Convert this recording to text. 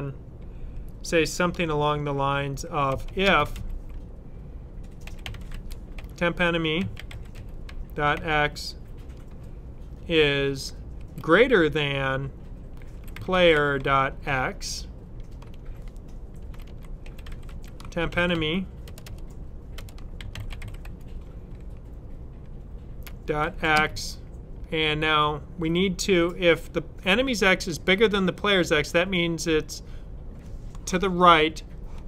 say something along the lines of if temp_enemy.x is greater than player.x, temp_enemy.x, and now we need to, if the enemy's x is bigger than the player's x, that means it's to the right